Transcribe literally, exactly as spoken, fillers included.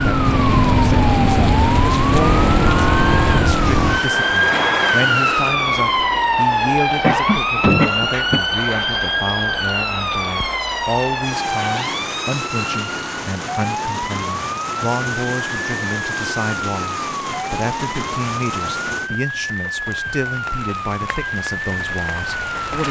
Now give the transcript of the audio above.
said Musa was always a strict discipline. When his time was up, he yielded his equipment to another and re entered the foul air on board, always calm, unflinching, and uncomplaining. Long bores were driven into the side walls, but after fifteen meters the instruments were still impeded by the thickness of those walls.